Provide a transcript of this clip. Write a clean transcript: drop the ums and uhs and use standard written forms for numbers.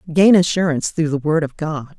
Gain assurance through the Word of God.